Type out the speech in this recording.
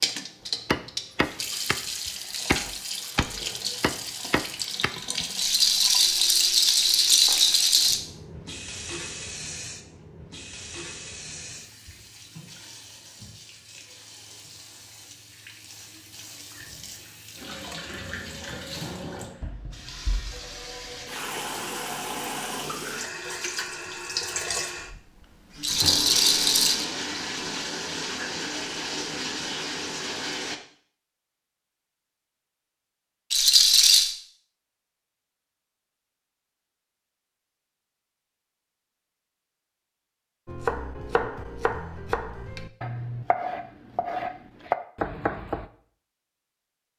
(no speech)